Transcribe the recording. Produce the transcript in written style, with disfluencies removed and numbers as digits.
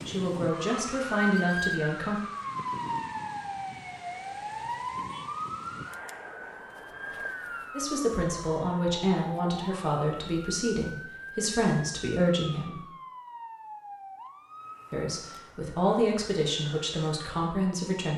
She will grow just refined enough to be uncomfortable. This was the principle on which Anne wanted her father to be proceeding, his friends to be urging him. With all the expedition which the most comprehensive retention